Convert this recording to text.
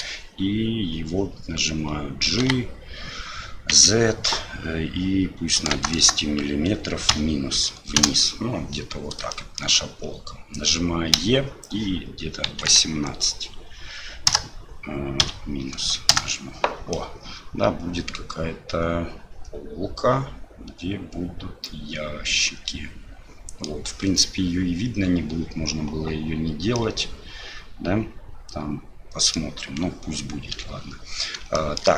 И вот нажимаю G, Z, и пусть на 200 миллиметров минус, вниз. Ну, где-то вот так вот наша полка. Нажимаю E и где-то 18. Минус нажму. О, да, будет какая-то полка, где будут ящики. Вот, в принципе, ее и видно не будет. Можно было ее не делать. Да, там посмотрим. Ну, пусть будет, ладно. Так.